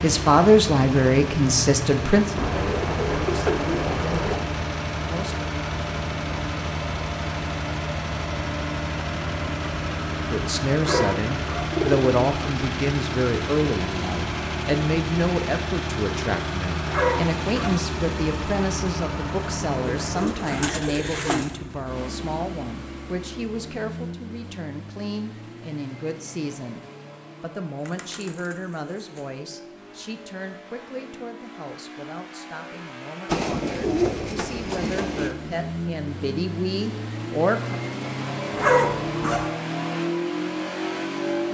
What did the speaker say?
His father's library consisted principally snare setting, though it often begins very early in life, and made no effort to attract men. An acquaintance with the apprentices of the booksellers sometimes enabled him to borrow a small one, which he was careful to return clean and in good season. But the moment she heard her mother's voice, she turned quickly toward the house without stopping a moment longer to see whether her pet hen Biddy Wee or